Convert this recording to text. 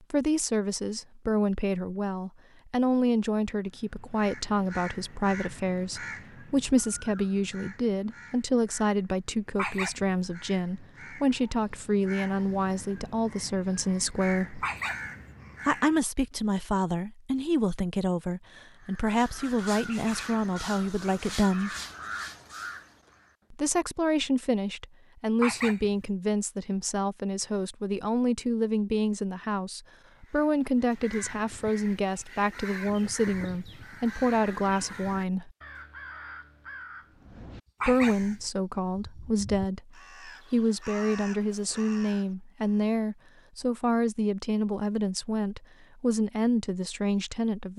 For these services, Berwin paid her well, and only enjoined her to keep a quiet tongue about his private affairs, which Mrs. Kebby usually did, until excited by 2 copious drams of gin, when she talked freely and unwisely to all the servants in the square. I must speak to my father, and he will think it over, and perhaps he will write and ask Ronald how he would like it done. This exploration finished, and Lucian being convinced that himself and his host were the only 2 living beings in the house, Berwin conducted his half-frozen guest back to the warm sitting room and poured out a glass of wine. Berwin, so-called, was dead. He was buried under his assumed name, and there, so far as the obtainable evidence went, was an end to the strange tenant of